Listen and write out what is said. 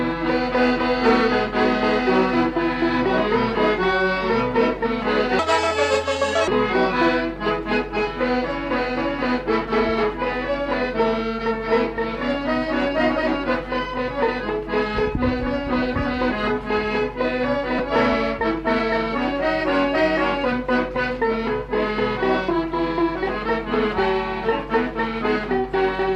(no speech)